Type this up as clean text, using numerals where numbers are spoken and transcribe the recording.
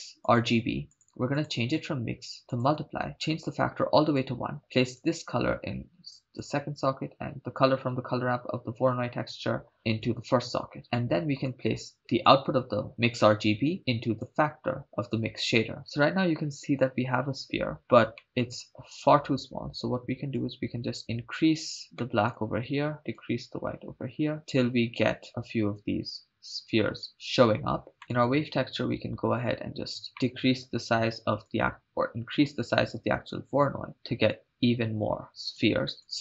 RGB. We're going to change it from mix to multiply, change the factor all the way to 1, place this color in the second socket and the color from the color ramp of the Voronoi texture into the first socket. And then we can place the output of the mix RGB into the factor of the mix shader. So right now you can see that we have a sphere, but it's far too small. So what we can do is we can just increase the black over here, decrease the white over here, till we get a few of these spheres showing up. In our wave texture, we can go ahead and just decrease the size of the or increase the size of the actual Voronoi to get even more spheres.